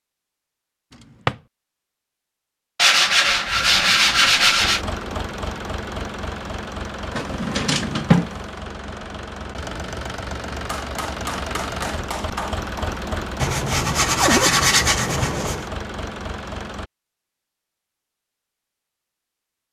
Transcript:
(no speech)